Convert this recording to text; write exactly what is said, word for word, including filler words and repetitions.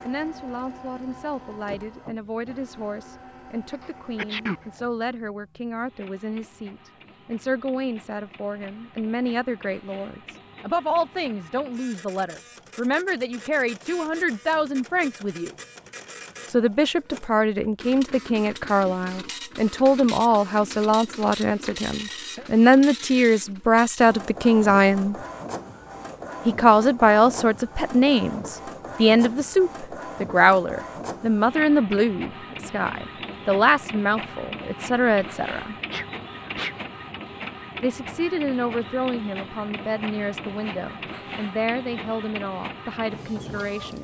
And then Sir Launcelot himself alighted and avoided his horse, and took the Queen, and so led her where King Arthur was in his seat, and Sir Gawain sat afore him, and many other great lords. Above all things, don't lose the letter. Remember that you carry two hundred thousand francs with you. So the bishop departed and came to the king at Carlisle, and told him all how Sir Launcelot answered him. And then the tears brast out of the king's eyen. He calls it by all sorts of pet names: the end of the soup, the growler, the mother in the blue sky, the last mouthful, et cetera, et cetera. They succeeded in overthrowing him upon the bed nearest the window, and there they held him in awe, the height of consideration,